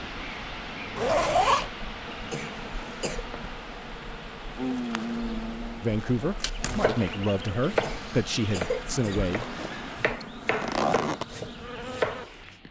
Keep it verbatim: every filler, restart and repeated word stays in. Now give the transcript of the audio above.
Vancouver might make love to her that she had sent away.